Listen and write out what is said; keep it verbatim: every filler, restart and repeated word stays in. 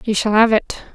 You shall have it.